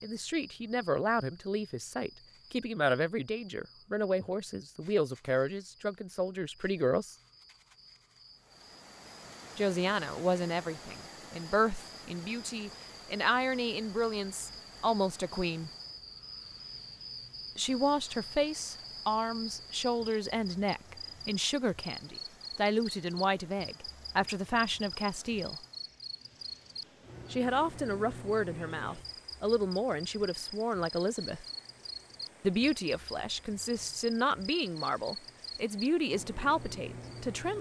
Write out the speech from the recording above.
In the street, he never allowed him to leave his sight, keeping him out of every danger. Runaway horses, the wheels of carriages, drunken soldiers, pretty girls. Josiana was in everything. In birth, in beauty, in irony, in brilliance, almost a queen. She washed her face, arms, shoulders, and neck in sugar candy, diluted in white of egg, after the fashion of Castile. She had often a rough word in her mouth, a little more and she would have sworn like Elizabeth. The beauty of flesh consists in not being marble. Its beauty is to palpitate, to tremble.